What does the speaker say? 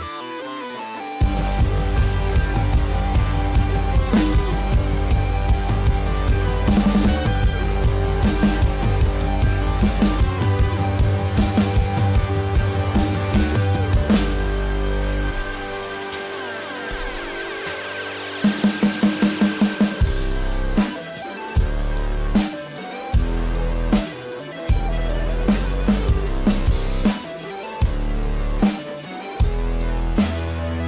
(no speech)